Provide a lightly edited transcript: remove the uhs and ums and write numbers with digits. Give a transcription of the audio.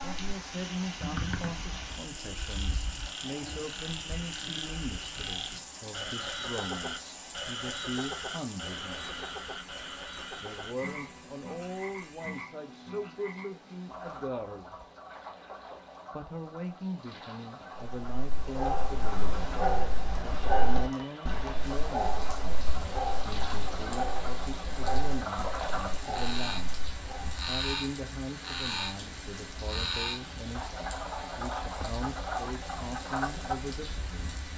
What he has said in his uncautious confessions lays open many seeming mysteries of this romance hitherto unrevealed. There weren't on all Wyeside so good looking a girl, but her waking vision of a life beneath the river bottom, which phenomenon was more interesting, since in truth was it a woman instead of a lamp, carried in the hands of a man with a coracle on his back, which bounds for its passing over the stream.